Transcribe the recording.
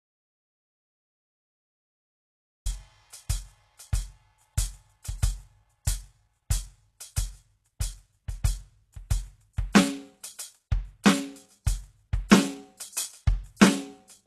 (no speech)